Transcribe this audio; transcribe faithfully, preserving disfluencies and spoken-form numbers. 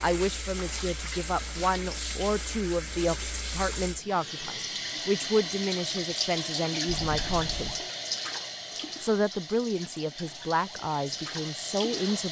I wish for Monsieur to give up one or two of the apartments he occupies, which would diminish his expenses and ease my conscience." So that the brilliancy of his black eyes became so insupportable